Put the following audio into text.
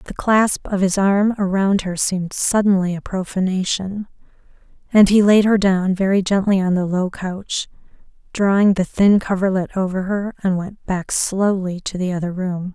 The clasp of his arm around her seemed suddenly a profanation, and he laid her down very gently on the low couch, drawing the thin coverlet over her, and went back slowly to the other room.